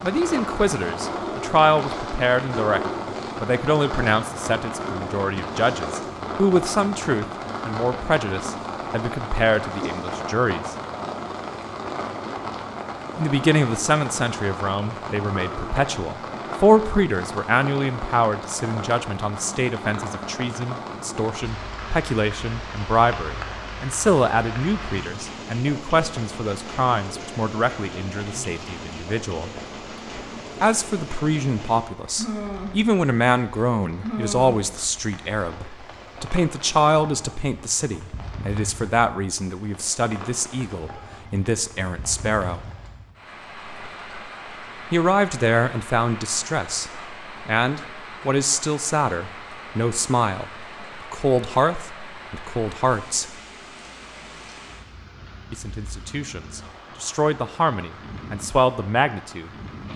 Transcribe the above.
For these inquisitors, the trial was prepared and directed, but they could only pronounce the sentence of the majority of judges, who with some truth and more prejudice had been compared to the English juries. In the beginning of the 7th century of Rome, they were made perpetual. 4 praetors were annually empowered to sit in judgment on the state offenses of treason, extortion, peculation, and bribery, and Sylla added new praetors and new questions for those crimes which more directly injure the safety of the individual. As for the Parisian populace, even when a man grown, it is always the street Arab. To paint the child is to paint the city, and it is for that reason that we have studied this eagle in this errant sparrow. He arrived there and found distress, and, what is still sadder, no smile, a cold hearth and cold hearts. Recent institutions destroyed the harmony and swelled the magnitude